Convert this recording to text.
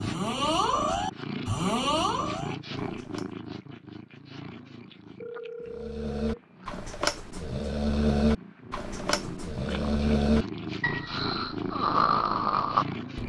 (no speech)